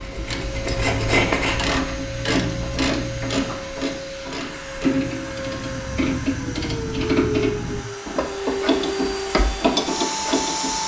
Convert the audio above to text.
(no speech)